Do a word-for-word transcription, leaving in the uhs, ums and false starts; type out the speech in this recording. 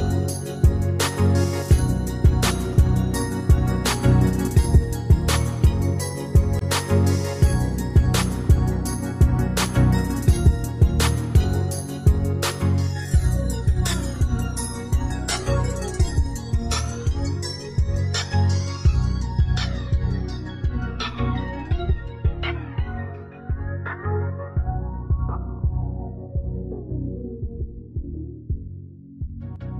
(no speech)